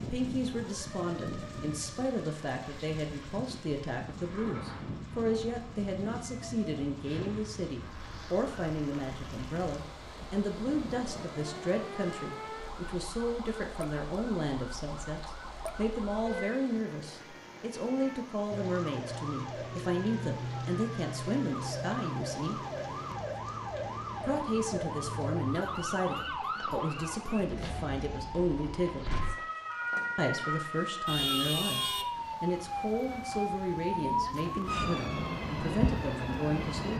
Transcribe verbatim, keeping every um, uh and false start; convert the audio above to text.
Pinkies were despondent, in spite of the fact that they had repulsed the attack of the Blues, for as yet they had not succeeded in gaining the city or finding the magic umbrella, and the blue dust of this dread country, which was so different from their own land of sunsets, made them all very nervous. It's only to call the mermaids to me, if I need them, and they can't swim in the sky, you see. Trot hastened to this form and knelt beside it, but was disappointed to find it was only Tiggle. Eyes for the first time in their lives, and its cold, silvery radiance made them shudder and prevented them from going to sleep.